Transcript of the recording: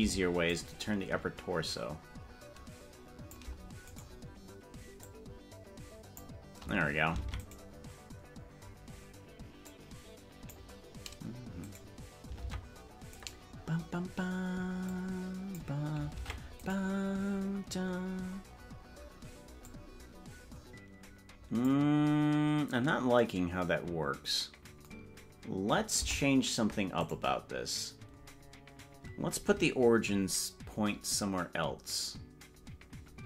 easier way is to turn the upper torso. There we go. Bum, bum, bum, bum, bum, dum. I'm not liking how that works. Let's change something up about this. Let's put the origins point somewhere else.